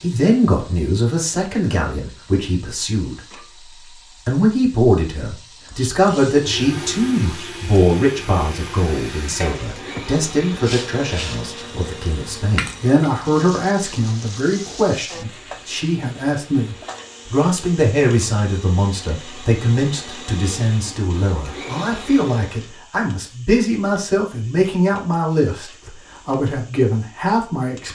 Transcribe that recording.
He then got news of a second galleon, which he pursued, and when he boarded her, discovered that she too bore rich bars of gold and silver, destined for the treasure house of the King of Spain. Then I heard her ask him the very question she had asked me. Grasping the hairy side of the monster, they commenced to descend still lower. Well, I feel like it. I must busy myself in making out my list. I would have given half my